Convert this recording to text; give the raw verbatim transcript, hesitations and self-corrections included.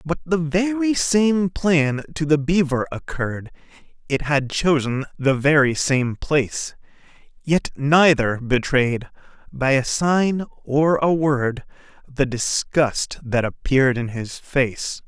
But the very same plan to the beaver occurred. It had chosen the very same place. Yet neither betrayed, by a sign or a word, the disgust that appeared in his face.